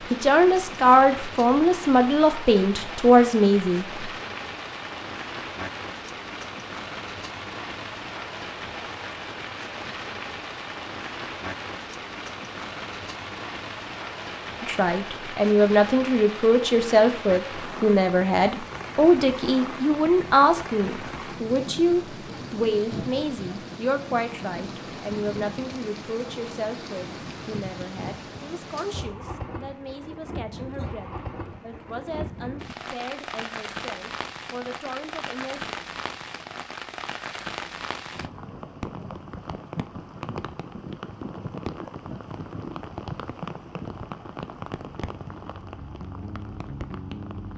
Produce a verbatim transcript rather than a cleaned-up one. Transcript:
He turned a scarred, formless muddle of paint towards Maisie. Right, and you have nothing to reproach yourself with. You never had. Oh, Dickie, you wouldn't ask me, would you? Wailed Maisie. You're quite right, and you have nothing to reproach yourself with. You never had. He was conscious that Maisie was catching her breath, but was as unprepared as herself for the torrent of emotion.